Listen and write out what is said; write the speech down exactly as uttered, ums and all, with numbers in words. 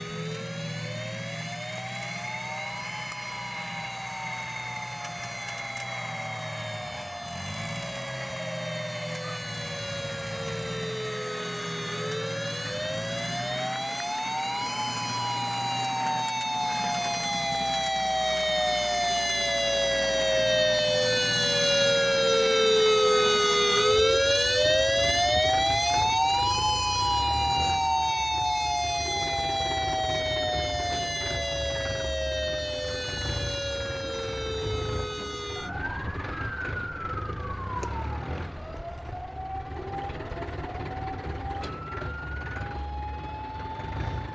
(no speech)